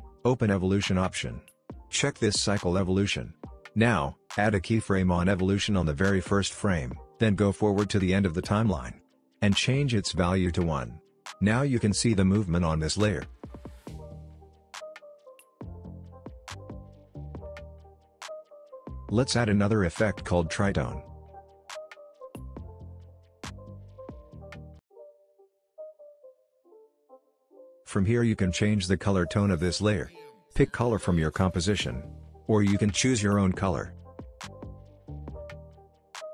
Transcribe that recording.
Open Evolution option. Check this cycle evolution. Now, add a keyframe on evolution on the very first frame, then go forward to the end of the timeline. And change its value to 1. Now you can see the movement on this layer. Let's add another effect called tritone. From here you can change the color tone of this layer. Pick color from your composition. Or you can choose your own color.